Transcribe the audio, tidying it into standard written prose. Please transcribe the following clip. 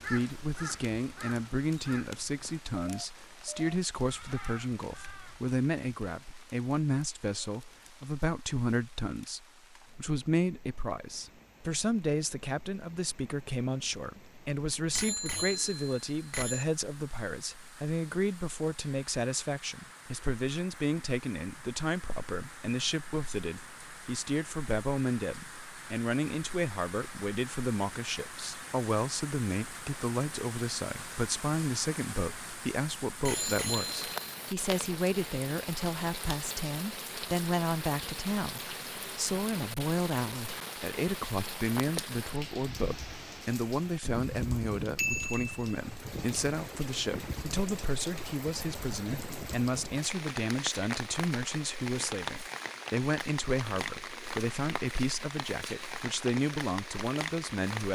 Reed, with his gang and a brigantine of 60 tons, steered his course for the Persian Gulf, where they met a grab, a one-mast vessel of about 200 tons, which was made a prize. For some days the captain of the Speaker came on shore, and was received with great civility by the heads of the pirates, having agreed before to make satisfaction. His provisions being taken in, the time proper, and the ship well fitted, he steered for Bab el-Mandeb, and running into a harbor, waited for the Malca ships. "Oh well," said the mate, "get the lights over the side," but spying the second boat, he asked what boat that was. "He says he waited there until 10:30, then went on back to town. Sore in a boiled hour." At 8 o'clock they manned the 12-oared boat, and the one they found at Mayotta with 24 men, and set out for the ship. He told the purser he was his prisoner, and must answer the damage done to 2 merchants who were slaving. They went into a harbor, where they found a piece of a jacket, which they knew belonged to one of those men who